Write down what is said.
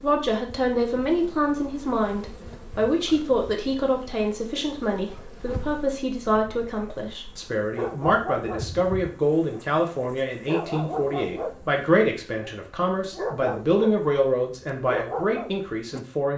Roger had turned over many plans in his mind, by which he thought that he could obtain sufficient money for the purpose he desired to accomplish. Prosperity marked by the discovery of gold in California in 1848, by great expansion of commerce, by the building of railroads, and by a great increase in foreign